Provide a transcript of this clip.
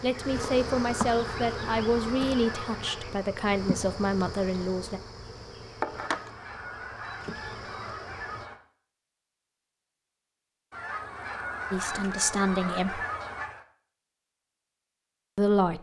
Let me say for myself that I was really touched by the kindness of my mother-in-law's letter. At least understanding him. The light.